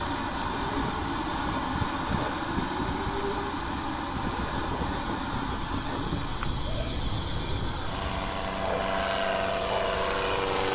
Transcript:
(no speech)